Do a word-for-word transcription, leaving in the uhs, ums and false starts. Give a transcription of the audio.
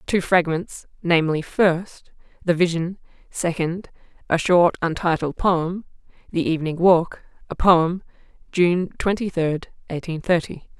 Two fragments, namely first, The Vision, second, a short untitled poem, The Evening Walk, a poem, June twenty-third, eighteen thirty.